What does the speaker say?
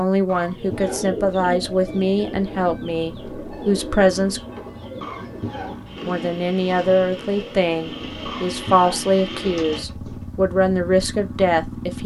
only one who could sympathize with me and help me, whose presence, more than any other earthly thing, is falsely accused, would run the risk of death if